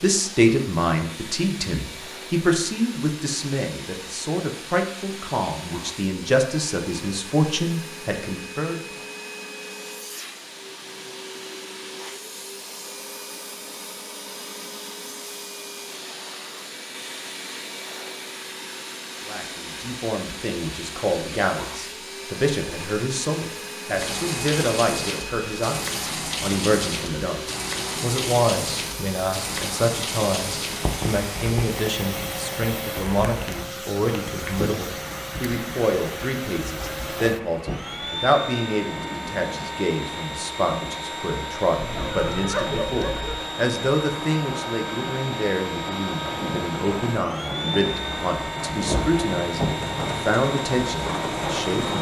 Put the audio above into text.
This state of mind fatigued him. He perceived with dismay that the sort of frightful calm which the injustice of his misfortune had conferred deformed thing which is called the gallows. The bishop had hurt his soul, as too vivid a light would have hurt his eyes on emerging from the dark. Was it wise, men asked, at such a time, to make any addition to the strength of a monarchy already too formidable? He recoiled 3 paces, then halted, without being able to detach his gaze from the spot which his foot had trodden but an instant before, as though the thing which lay glittering there in the gloom had been an open eye riveted upon him, to be scrutinizing with profound attention, the shape